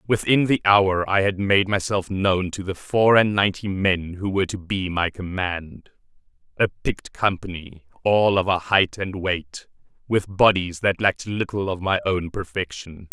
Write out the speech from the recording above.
Within the hour I had made myself known to the 94 men who were to be my command. A picked company, all of a height and weight, with bodies that lacked little of my own perfection.